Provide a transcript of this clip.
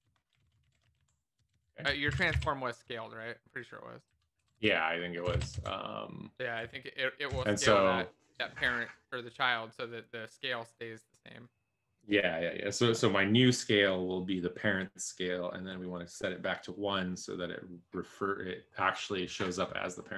Your transform was scaled, right? I'm pretty sure it was. Yeah, I think it was. Yeah, I think it will scale that parent or the child so that the scale stays the same. Yeah. So my new scale will be the parent scale, and then we want to set it back to 1 so that it actually shows up as the parent.